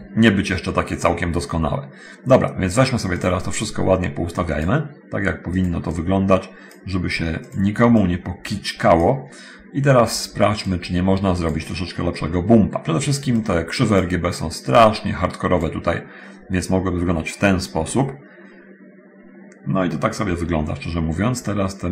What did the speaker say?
nie być jeszcze takie całkiem doskonałe. Dobra, więc weźmy sobie teraz to wszystko ładnie poustawiajmy, tak jak powinno to wyglądać, żeby się nikomu nie pokiczkało. I teraz sprawdźmy, czy nie można zrobić troszeczkę lepszego bumpa. Przede wszystkim te krzywe RGB są strasznie hardkorowe tutaj, więc mogłyby wyglądać w ten sposób. No i to tak sobie wygląda, szczerze mówiąc. Teraz te